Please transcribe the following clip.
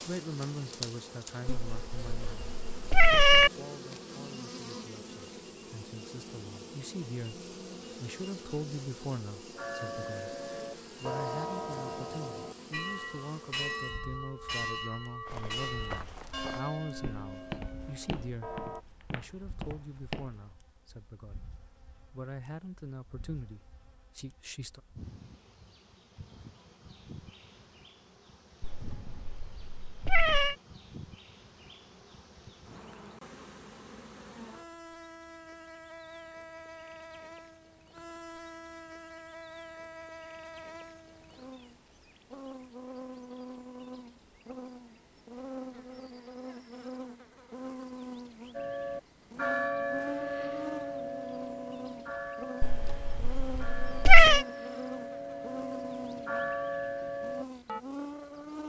Great remembrance by which that kind of marking might not fall away to recollection, and to exist alone. You see here, I should have told you before now, said the girl, but I hadn't the opportunity. We used to walk about that dim old flat at Yarmouth in the living room, for hours and hours. You see, dear, I should have told you before now, said the girl, but I hadn't an opportunity. She stopped.